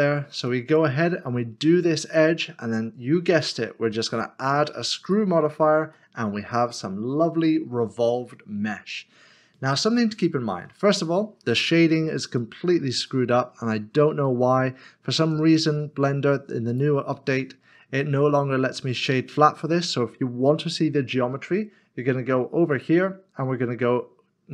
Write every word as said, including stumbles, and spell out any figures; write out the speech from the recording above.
there. So we go ahead and we do this edge, and then you guessed it, we're just going to add a screw modifier and we have some lovely revolved mesh. Now, something to keep in mind. First of all, the shading is completely screwed up and I don't know why. For some reason, Blender in the new update, it no longer lets me shade flat for this. So if you want to see the geometry, you're going to go over here and we're going to go